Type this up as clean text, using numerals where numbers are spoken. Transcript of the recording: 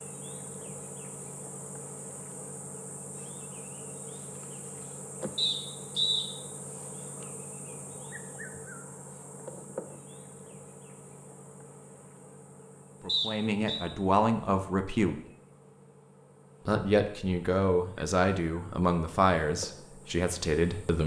Proclaiming it a dwelling of repute. Not yet can you go, as I do, among the fires. She hesitated.